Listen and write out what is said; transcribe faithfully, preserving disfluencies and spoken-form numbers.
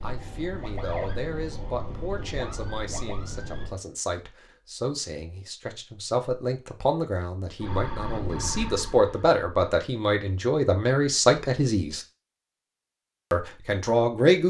I fear me, though, there is but poor chance of my seeing such a pleasant sight. So saying, he stretched himself at length upon the ground, that he might not only see the sport the better, but that he might enjoy the merry sight at his ease. Can draw a grey goose